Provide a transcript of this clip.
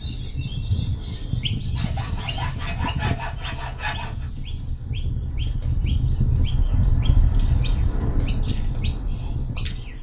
(no speech)